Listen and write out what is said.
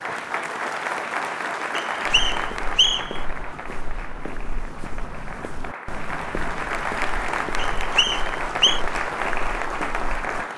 (no speech)